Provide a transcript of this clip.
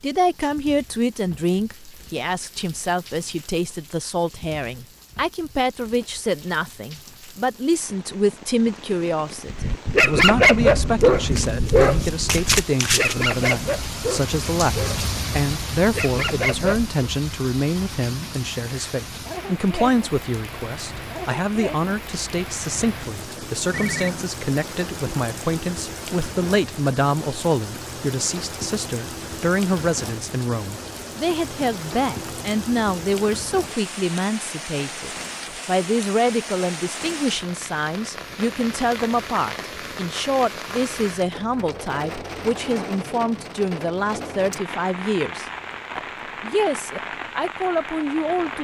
"Did I come here to eat and drink?" he asked himself as he tasted the salt herring. Akim Petrovich said nothing, but listened with timid curiosity. It was not to be expected, she said, that he could escape the dangers of another night, such as the latter, and therefore it was her intention to remain with him and share his fate. In compliance with your request, I have the honor to state succinctly the circumstances connected with my acquaintance with the late Madame Ossoli, your deceased sister, during her residence in Rome. They had held back, and now they were so quickly emancipated. By these radical and distinguishing signs, you can tell them apart. In short, this is a humble type which has been formed during the last 35 years. Yes, I call upon you all to